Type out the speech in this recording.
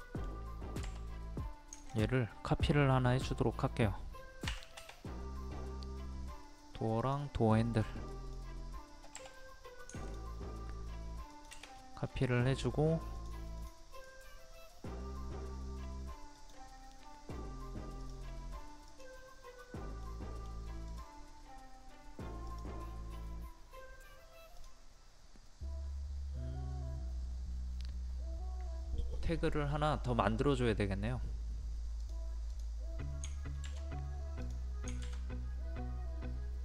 얘를 카피를 하나 해주도록 할게요. 도어랑 도어 핸들 카피를 해주고, 태그를 하나 더 만들어 줘야 되겠네요.